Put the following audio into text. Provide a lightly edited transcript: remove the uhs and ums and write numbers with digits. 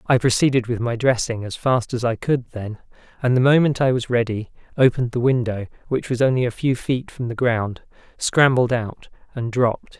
I proceeded with my dressing as fast as I could then, and the moment I was ready, opened the window, which was only a few feet from the ground, scrambled out, and dropped